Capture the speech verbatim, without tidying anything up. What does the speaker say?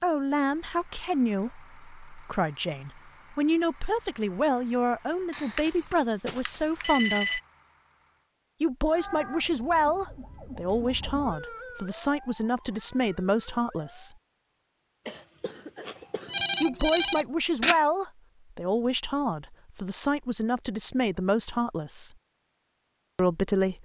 "Oh, lamb, how can you?" cried Jane, "when you know perfectly well you're our own little baby brother that we're so fond of." "You boys might wish as well." They all wished hard, for the sight was enough to dismay the most heartless. "You boys might wish as well." They all wished hard, for the sight was enough to dismay the most heartless. Bitterly,